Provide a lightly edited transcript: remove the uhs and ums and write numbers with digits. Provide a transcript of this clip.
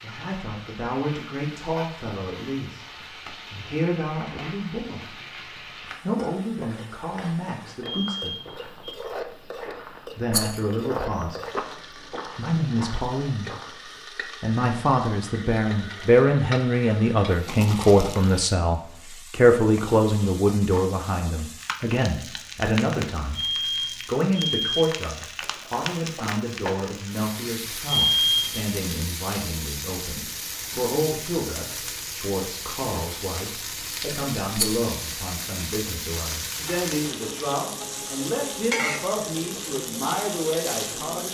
I thought that thou wert a great tall fellow at least, and here thou art a little boy, no older than the Karl Marx the bootsman. Then, after a little pause, my name is Pauline, and my father is the Baron. Baron Henry and the other came forth from the cell, carefully closing the wooden door behind them. Again, at another time, going into the courtyard, Otto had found the door of Melchior's tower standing invitingly open, for old Hilda, Schwartz Karl's wife, had come down below upon some business arrival. Then into the trough, and left him above me to admire the way I polish